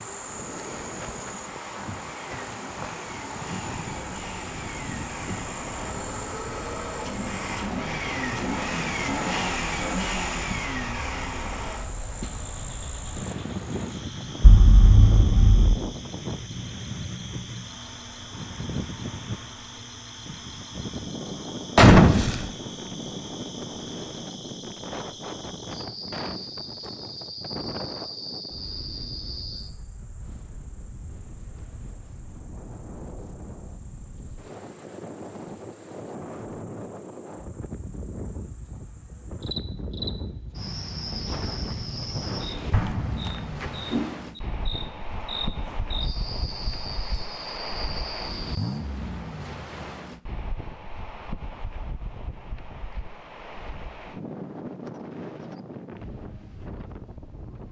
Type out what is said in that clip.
(no speech)